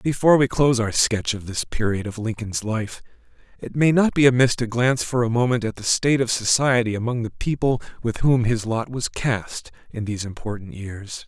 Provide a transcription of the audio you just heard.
Before we close our sketch of this period of Lincoln's life, it may not be amiss to glance for a moment at the state of society among the people with whom his lot was cast in these important years.